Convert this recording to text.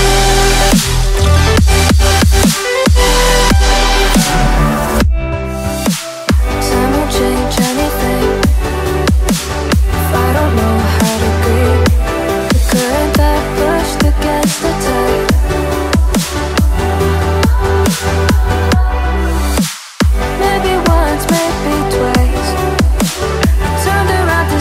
(no speech)